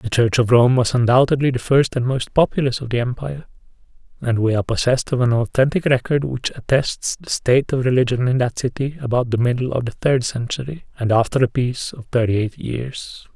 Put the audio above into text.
The Church of Rome was undoubtedly the first and most populous of the empire, and we are possessed of an authentic record which attests the state of religion in that city about the middle of the 3rd century and after a peace of 38 years.